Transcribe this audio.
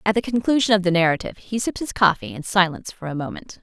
At the conclusion of the narrative, he sips his coffee in silence for a moment.